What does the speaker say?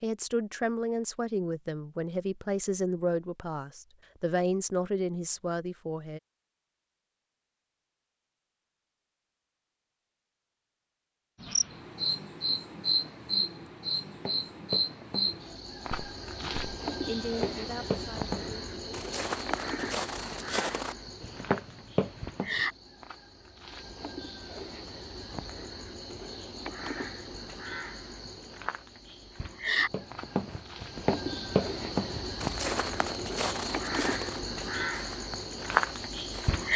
He had stood trembling and sweating with them when heavy places in the road were passed. The veins knotted in his swarthy forehead. Indeed, without the sight of